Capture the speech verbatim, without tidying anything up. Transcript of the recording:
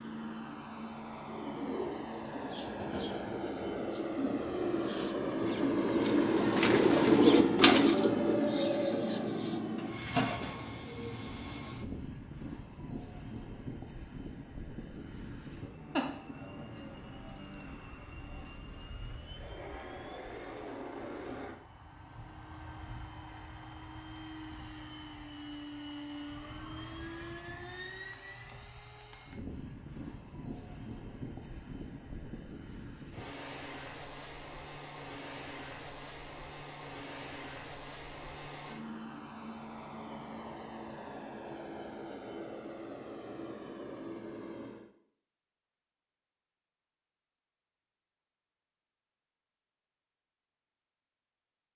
(no speech)